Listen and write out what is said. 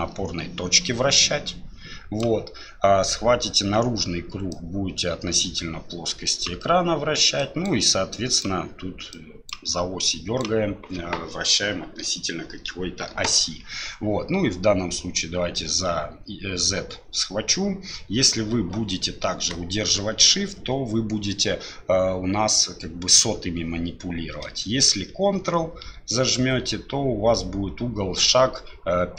опорной точки вращать. Вот. Схватите наружный круг, будете относительно плоскости экрана вращать. Ну и соответственно тут за оси дергаем, вращаем относительно какой-то оси. Вот. Ну и в данном случае давайте за Z схвачу. Если вы будете также удерживать Shift, то вы будете у нас как бы сотыми манипулировать. Если Ctrl зажмете, то у вас будет угол шаг